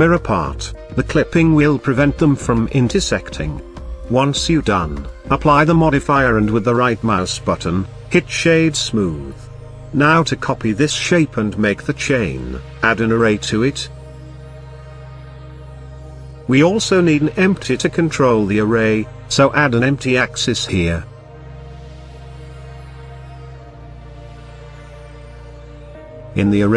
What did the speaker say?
apart, the clipping will prevent them from intersecting. Once you're done, apply the modifier and with the right mouse button, hit Shade Smooth. Now to copy this shape and make the chain, add an array to it. We also need an empty to control the array, so add an empty axis here. In the array